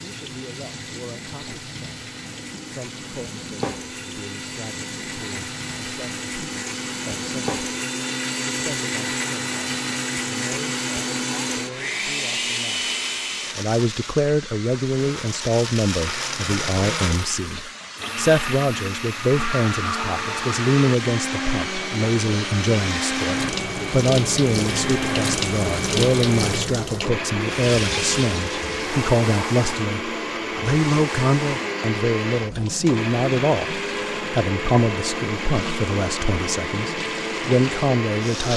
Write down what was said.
recently a lot wore a carpet set. Some courses being established between and I was declared a regularly installed member of the RMC. Seth Rogers, with both hands in his pockets, was leaning against the pump, lazily enjoying the sport. But on seeing me sweep across the yard, whirling my strap of books in the air like a snow, he called out lustily, "Lay low, Condor," and very little NC not at all, having pummeled the skitty pump for the last 20 seconds. When Conway retired